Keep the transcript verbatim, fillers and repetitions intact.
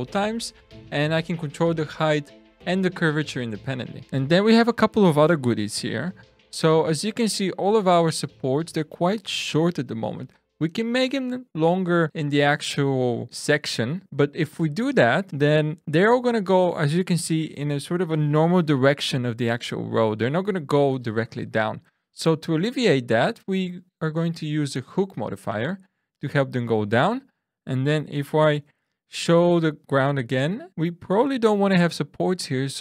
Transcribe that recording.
times, and I can control the height and the curvature independently. And then we have a couple of other goodies here. So as you can see, all of our supports, they're quite short at the moment. We can make them longer in the actual section, but if we do that, then they're all going to go, as you can see, in a sort of a normal direction of the actual road. They're not going to go directly down. So to alleviate that, we are going to use the hook modifier to help them go down. And then if I show the ground again, we probably don't want to have supports here.